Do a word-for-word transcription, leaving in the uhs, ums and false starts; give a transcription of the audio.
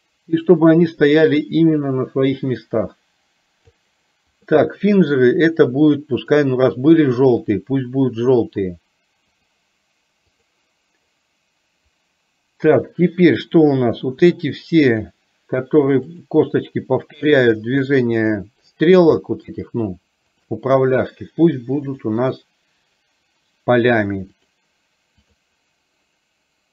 И чтобы они стояли именно на своих местах. Так, финджеры это будет, пускай, ну раз были желтые, пусть будут желтые. Так, теперь что у нас? Вот эти все, которые косточки повторяют движение стрелок, вот этих, ну, управляшки, пусть будут у нас полями.